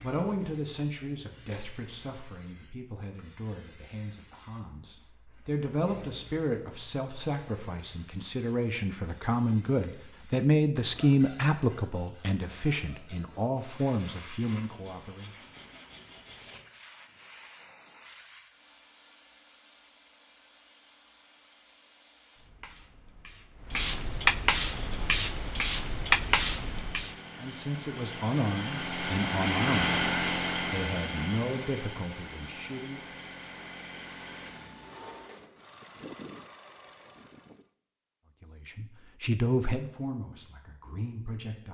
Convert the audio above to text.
But owing to the centuries of desperate suffering the people had endured at the hands of the Hans, there developed a spirit of self-sacrifice and consideration for the common good that made the scheme applicable and efficient in all forms of human cooperation. And since it was unarmed and unarmed, they had no difficulty in shooting. She dove head foremost like a green projectile.